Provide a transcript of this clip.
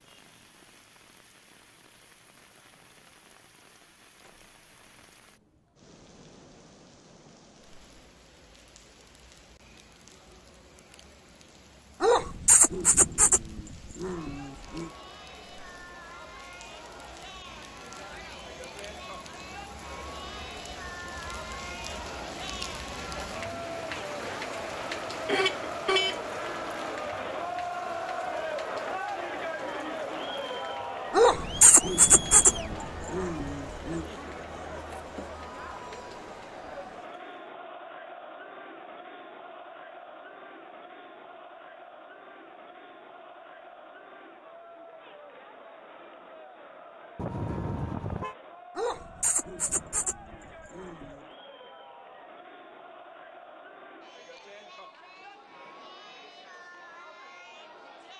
(no speech)